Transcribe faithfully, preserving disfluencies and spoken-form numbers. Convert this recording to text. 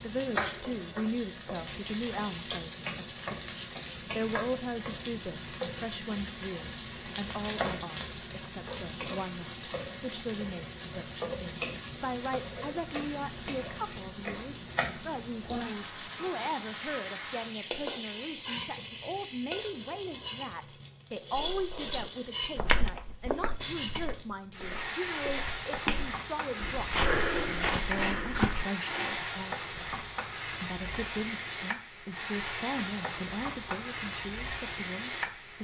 The village, too, renewed itself with the new elm closes. There were old houses rebuilt and fresh ones reared, and all are ours, except the one which will remain the virtual inn. By rights, I reckon we ought to be a couple of years. But we don't. Who ever heard of getting a prisoner loose in such an old matey way as that? They always did that with a case knife, and not through dirt, mind you. Usually, it's through solid rock. Well, I can pledge you besides this, that a good witness is worth far more than all the gold and jewels of the world.